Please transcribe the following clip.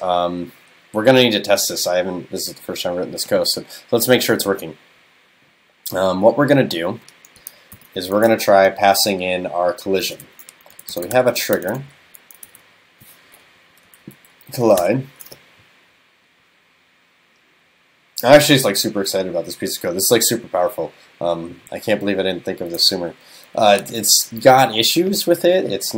We're going to need to test this. This is the first time I've written this code, so let's make sure it's working. What we're going to do is we're going to try passing in our collision. So we have a trigger, collide. I'm actually just like super excited about this piece of code. This is like super powerful. I can't believe I didn't think of this sooner. It's got issues with it. It's